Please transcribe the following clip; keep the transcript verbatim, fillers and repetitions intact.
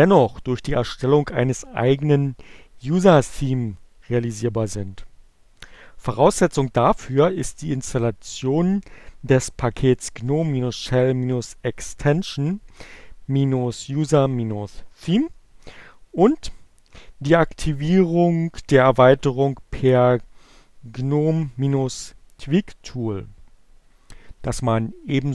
dennoch durch die Erstellung eines eigenen User-Theme realisierbar sind. Voraussetzung dafür ist die Installation des Pakets gnome-shell-extension-user-theme und die Aktivierung der Erweiterung per gnome-tweak-Tool, das man ebenso